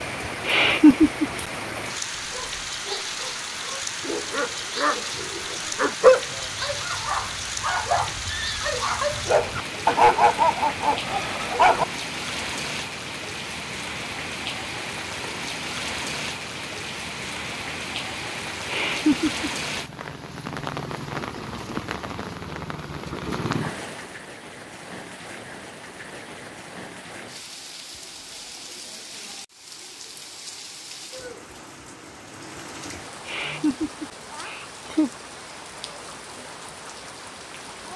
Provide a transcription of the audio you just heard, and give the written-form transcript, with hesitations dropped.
(no speech)